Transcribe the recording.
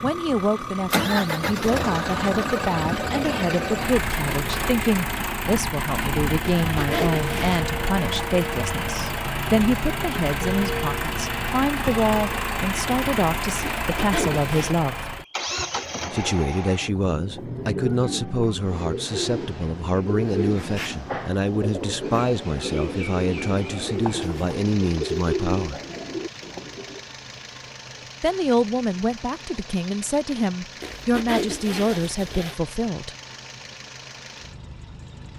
When he awoke the next morning, he broke off a head of the bad and a head of the good cabbage, thinking, "This will help me to regain my own and to punish faithlessness." Then he put the heads in his pockets, climbed the wall, and started off to seek the castle of his love. Situated as she was, I could not suppose her heart susceptible of harboring a new affection, and I would have despised myself if I had tried to seduce her by any means in my power. Then the old woman went back to the king and said to him, "Your Majesty's orders have been fulfilled."